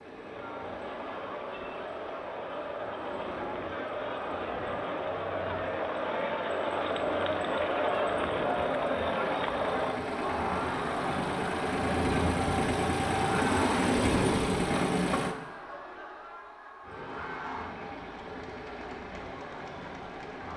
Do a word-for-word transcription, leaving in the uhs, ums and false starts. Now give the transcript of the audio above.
(no speech)